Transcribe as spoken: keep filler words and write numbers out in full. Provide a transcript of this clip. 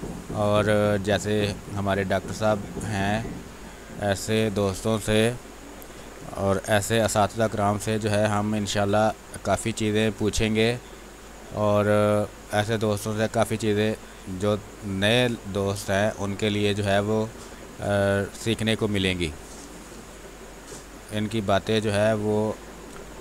और जैसे हमारे डॉक्टर साहब हैं ऐसे दोस्तों से और ऐसे असातिज़ा कराम से जो है हम इंशाल्लाह काफ़ी चीज़ें पूछेंगे और ऐसे दोस्तों से काफ़ी चीज़ें जो नए दोस्त हैं उनके लिए जो है वो आ, सीखने को मिलेंगी। इनकी बातें जो है वो